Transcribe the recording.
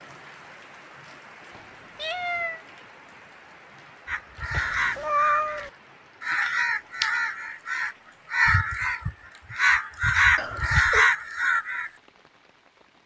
(no speech)